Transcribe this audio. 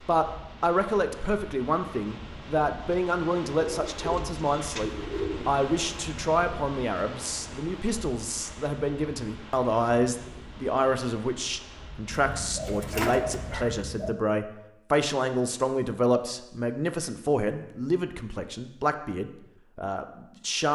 But I recollect perfectly one thing, that being unwilling to let such talents as mine sleep, I wished to try upon the Arabs the new pistols that had been given to me. Wild eyes, the irises of which contracts or dilates at pleasure, said Debray. Facial angles strongly developed, magnificent forehead, livid complexion, black beard, sharp